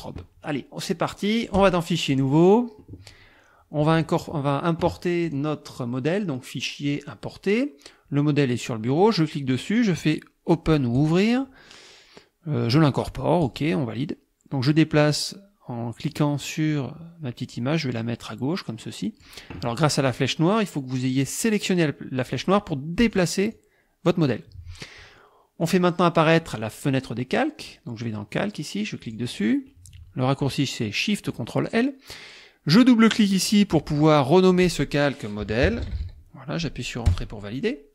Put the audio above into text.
Allez, c'est parti. On va dans Fichier nouveau. On va importer notre modèle, donc Fichier importer. Le modèle est sur le bureau. Je clique dessus. Je fais Open ou Ouvrir. Je l'incorpore. OK, on valide. Donc je déplace en cliquant sur ma petite image. Je vais la mettre à gauche comme ceci. Alors grâce à la flèche noire, il faut que vous ayez sélectionné la flèche noire pour déplacer votre modèle. On fait maintenant apparaître la fenêtre des calques. Donc je vais dans Calque ici, je clique dessus. Le raccourci c'est Shift-Ctrl-L. Je double-clique ici pour pouvoir renommer ce calque modèle. Voilà, j'appuie sur Entrée pour valider.